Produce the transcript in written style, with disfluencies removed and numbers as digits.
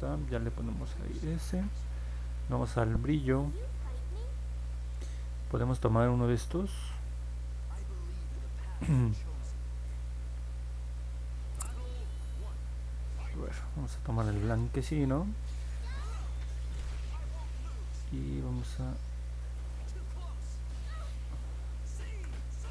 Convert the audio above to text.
Ya le ponemos ahí ese. Vamos al brillo. Podemos tomar uno de estos. Bueno, vamos a tomar el blanquecino. Y vamos a